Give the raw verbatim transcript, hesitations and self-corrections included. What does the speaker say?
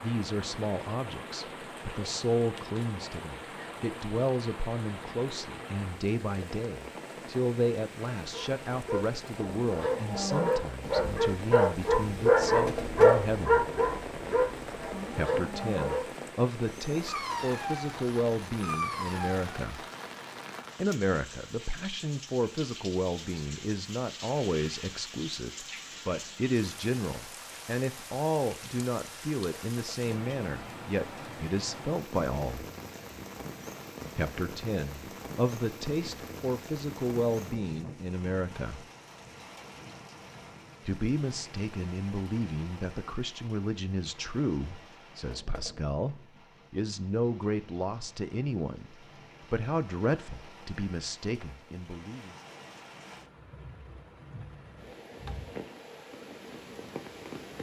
These are small objects, but the soul clings to them. It dwells upon them closely and day by day, till they at last shut out the rest of the world and sometimes intervene between itself and heaven. Chapter ten. Of the taste for physical well-being in America. In America, the passion for physical well-being is not always exclusive, but it is general, and if all do not feel it in the same manner, yet it is felt by all. Chapter ten. Of the taste for physical well-being in America. To be mistaken in believing that the Christian religion is true, says Pascal, is no great loss to anyone, but how dreadful to be mistaken in believing.